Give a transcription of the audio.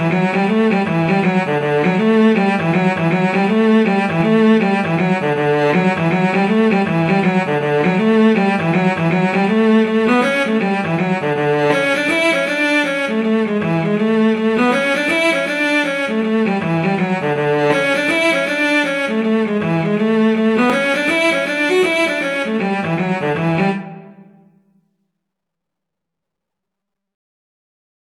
(no speech)